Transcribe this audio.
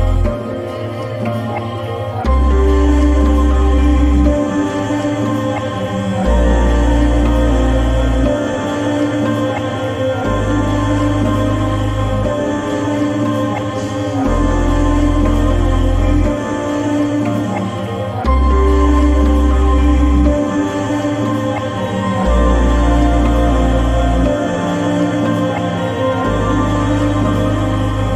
(no speech)